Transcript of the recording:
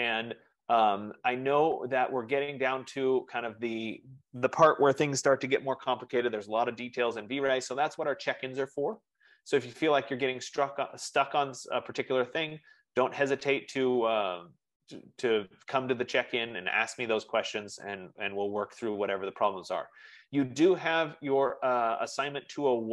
And I know that we're getting down to kind of the part where things start to get more complicated. There's a lot of details in VRAI, so that's what our check-ins are for. So if you feel like you're getting stuck on a particular thing, don't hesitate to come to the check-in and ask me those questions, and we'll work through whatever the problems are. You do have your assignment 201